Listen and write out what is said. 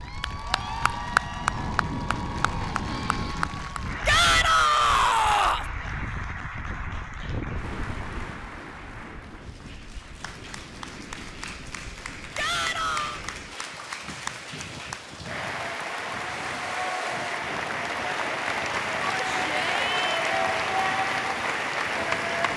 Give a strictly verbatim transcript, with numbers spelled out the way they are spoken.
(no speech)